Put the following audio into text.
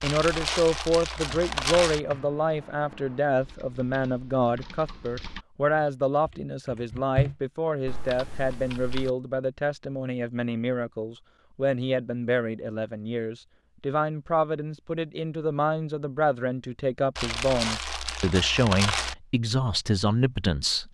in order to show forth the great glory of the life after death of the man of God, Cuthbert, whereas the loftiness of his life before his death had been revealed by the testimony of many miracles, when he had been buried 11 years, divine providence put it into the minds of the brethren to take up his bones. To this showing, exhaust his omnipotence,